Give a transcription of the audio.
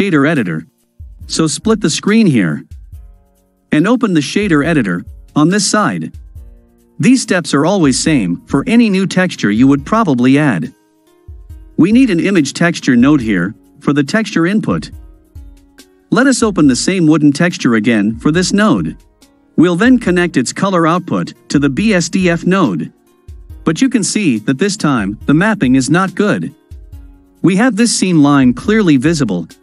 shader editor. So split the screen here and open the shader editor on this side. These steps are always same for any new texture you would probably add. We need an image texture node here for the texture input. Let us open the same wooden texture again for this node. We'll then connect its color output to the BSDF node. But you can see that this time the mapping is not good. We have this seam line clearly visible